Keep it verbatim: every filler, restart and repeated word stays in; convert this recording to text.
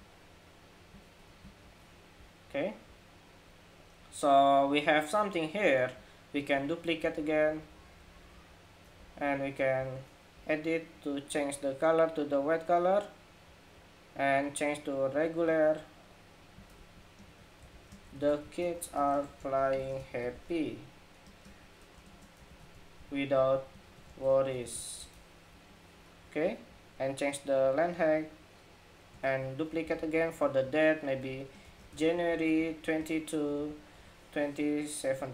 Okay, so we have something here. We can duplicate again, and we can edit to change the color to the white color and change to regular. The kids are flying happy without worries. Okay, and change the length height and duplicate again for the date, maybe January twenty-second twenty seventeen.